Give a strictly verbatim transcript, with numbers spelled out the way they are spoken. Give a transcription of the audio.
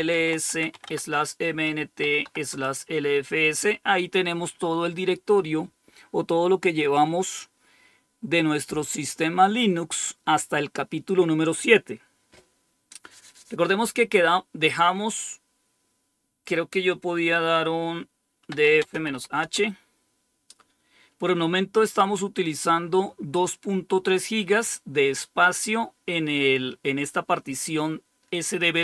L S slash M N T slash L F S. Ahí tenemos todo el directorio o todo lo que llevamos de nuestro sistema Linux hasta el capítulo número siete. Recordemos que queda, dejamos, creo que yo podía dar un df-h. Por el momento estamos utilizando dos punto tres gigas de espacio en, el, en esta partición S D B